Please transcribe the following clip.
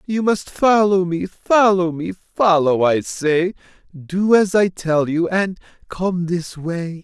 You must follow me, follow me, follow, I say. Do as I tell you, and come this way.